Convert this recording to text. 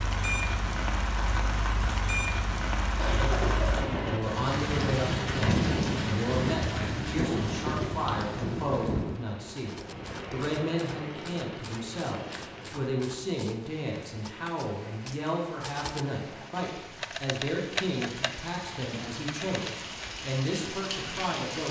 The red men had a camp to themselves, where they would sing and dance and howl and yell for half the night, right, as their king could tax them as he chose. And this hurt the cry of